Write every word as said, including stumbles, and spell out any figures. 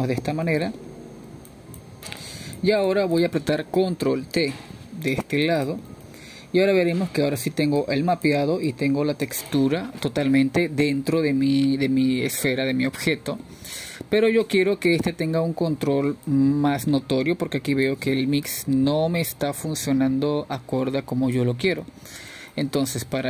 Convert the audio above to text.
de esta manera. Y ahora voy a apretar control T de este lado. Y ahora veremos que ahora sí tengo el mapeado y tengo la textura totalmente dentro de mi, de mi esfera, de mi objeto. Pero yo quiero que este tenga un control más notorio, porque aquí veo que el mix no me está funcionando acorde a como yo lo quiero. Entonces para